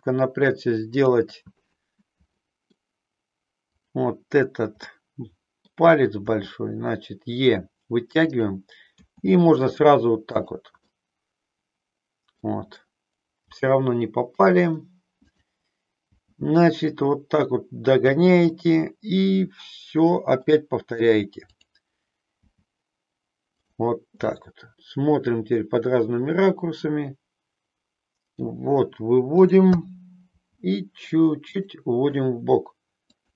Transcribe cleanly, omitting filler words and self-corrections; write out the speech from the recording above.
напрячься сделать вот этот палец большой, значит Е вытягиваем, и можно сразу вот так вот. Вот. Все равно не попали. Значит, вот так вот догоняете и все опять повторяете. Вот так вот. Смотрим теперь под разными ракурсами. Вот выводим и чуть-чуть уводим в бок.